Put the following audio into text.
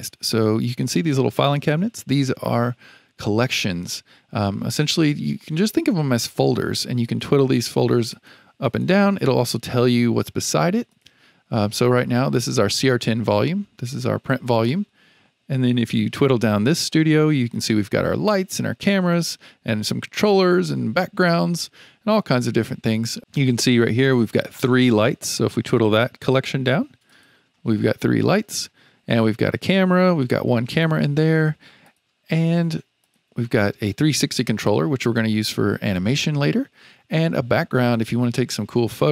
So you can see these little filing cabinets. These are collections. Essentially, you can just think of them as folders, and you can twiddle these folders up and down. It'll also tell you what's beside it. So right now, this is our CR10 volume. This is our print volume. And then if you twiddle down this studio, you can see we've got our lights and our cameras and some controllers and backgrounds and all kinds of different things. You can see right here, we've got 3 lights. So if we twiddle that collection down, we've got 3 lights, and we've got a camera. We've got 1 camera in there, and we've got a 360 controller, which we're going to use for animation later, and a background if you want to take some cool photos.